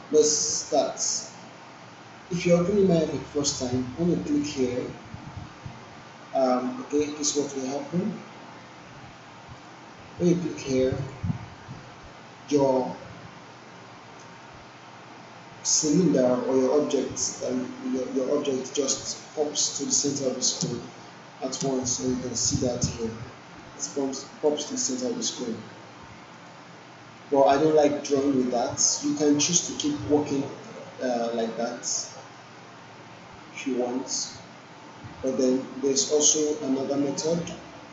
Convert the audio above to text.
Let's start. If you're opening Maya for the first time, when you click here, okay, this is what will happen. When you click here, your cylinder or your object, your object just pops to the center of the screen at once, so you can see that here. It pops to the center of the screen. Well, I don't like drawing with that. You can choose to keep working like that if you want, but then there's also another method